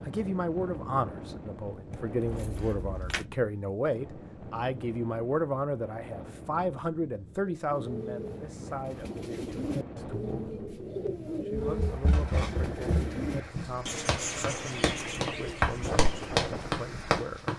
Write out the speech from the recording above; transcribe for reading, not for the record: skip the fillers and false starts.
I give you my word of honor, said Napoleon, forgetting that his word of honor could carry no weight. I give you my word of honor that I have 530,000 men this side of the city. She looks a little above her head at the top of the place where